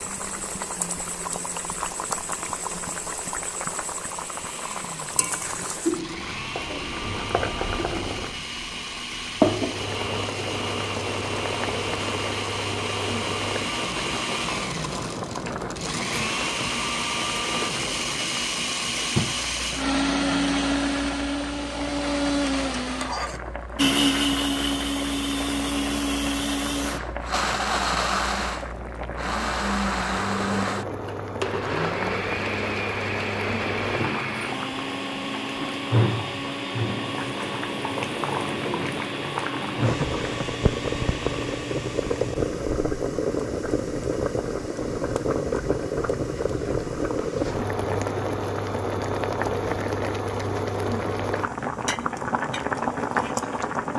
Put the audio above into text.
(no speech)